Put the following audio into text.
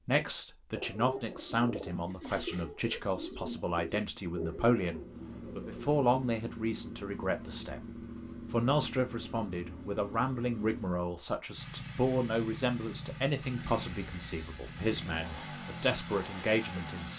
Next, the chinovniks sounded him on the question of Chichikov's possible identity with Napoleon, but before long they had reason to regret the step. For Nozdrev responded with a rambling rigmarole such as bore no resemblance to anything possibly conceivable. His men, a desperate engagement in